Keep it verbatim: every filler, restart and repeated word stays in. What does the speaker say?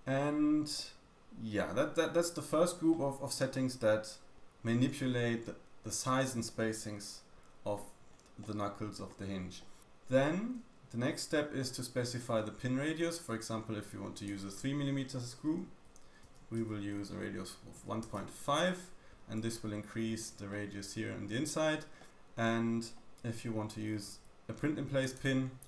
And yeah, that, that that's the first group of, of settings that manipulate the, the size and spacings of the knuckles of the hinge. Then the next step is to specify the pin radius. For example, if you want to use a three millimeter screw, we will use a radius of one point five, and this will increase the radius here on the inside. And if you want to use a print in place pin,